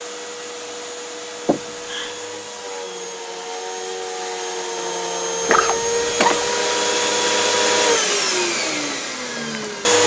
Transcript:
(no speech)